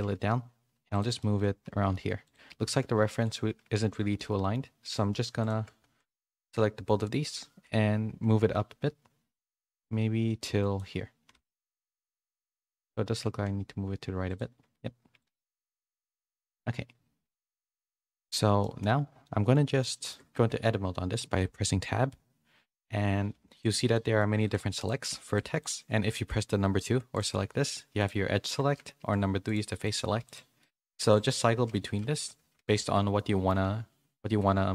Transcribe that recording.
it down, and I'll just move it around here. Looks like the reference isn't really too aligned, so I'm just gonna select both of these and move it up a bit, maybe till here. So it does look like I need to move it to the right a bit. Yep. Okay. So now I'm gonna just go into edit mode on this by pressing tab, and you'll see that there are many different selects for text. And if you press the number 2 or select this, you have your edge select, or number 3 is the face select. So just cycle between this based on what you wanna